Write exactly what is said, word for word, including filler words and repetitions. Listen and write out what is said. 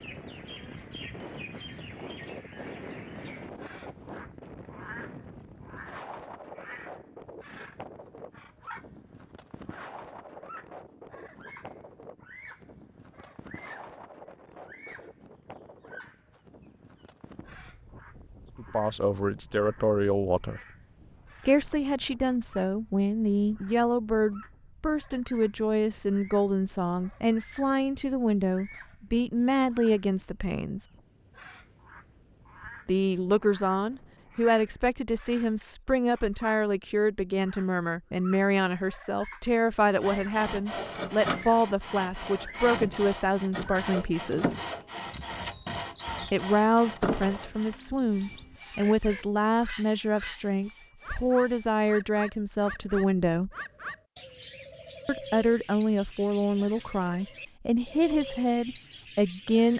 Pass over its territorial water. Scarcely had she done so when the yellow bird burst into a joyous and golden song, and flying to the window, beat madly against the panes. The lookers-on, who had expected to see him spring up entirely cured, began to murmur, and Mariana herself, terrified at what had happened, let fall the flask, which broke into a thousand sparkling pieces. It roused the prince from his swoon, and with his last measure of strength, poor Desire dragged himself to the window, uttered only a forlorn little cry, and hid his head again